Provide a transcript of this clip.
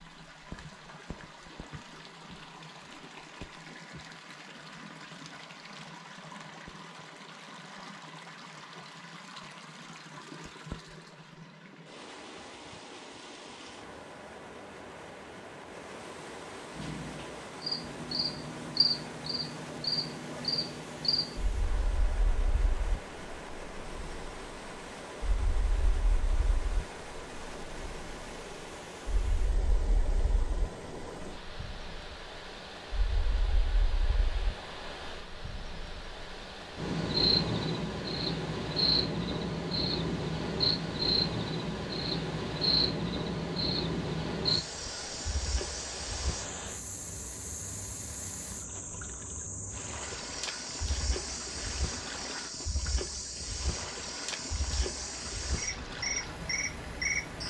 (no speech)